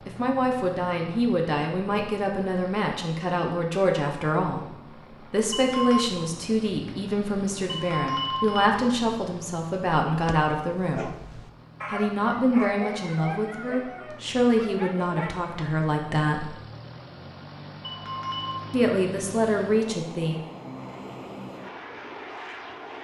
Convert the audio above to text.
If my wife would die and he would die, we might get up another match and cut out Lord George after all. This speculation was too deep, even for Mr. de Baron, who laughed and shuffled himself about and got out of the room. Had he not been very much in love with her, surely he would not have talked to her like that. Immediately this letter reacheth thee.